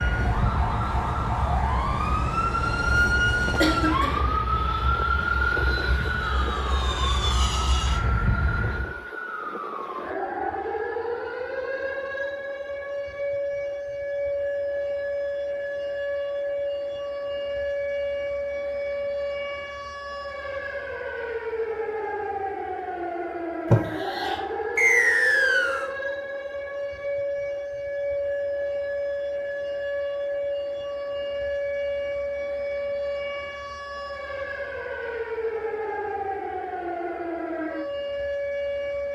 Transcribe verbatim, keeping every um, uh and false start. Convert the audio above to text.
(no speech)